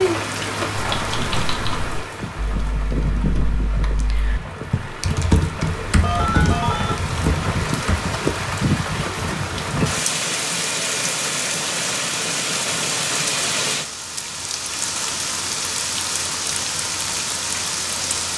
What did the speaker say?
(no speech)